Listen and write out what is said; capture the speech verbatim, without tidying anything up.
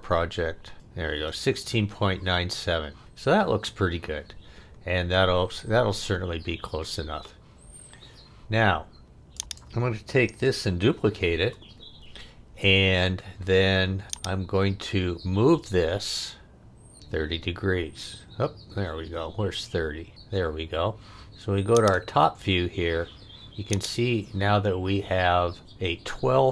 project. There you go, sixteen point nine seven. So that looks pretty good, and that'll that'll certainly be close enough. Now I'm going to take this and duplicate it, and then I'm going to move this thirty degrees. Oh, there we go. Where's thirty? There we go. So we go to our top view here. You can see now that we have a twelve